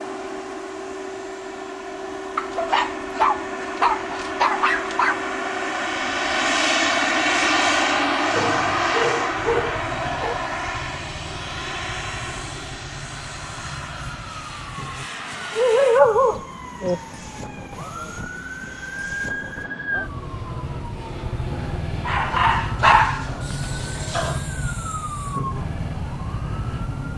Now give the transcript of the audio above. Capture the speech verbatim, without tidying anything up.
(no speech)